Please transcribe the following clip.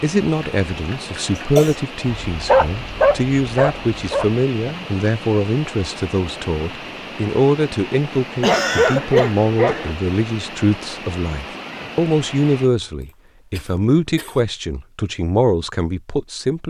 Is it not evidence of superlative teaching skill to use that which is familiar and therefore of interest to those taught in order to inculcate the deeper moral and religious truths of life? Almost universally, if a mooted question touching morals can be put simply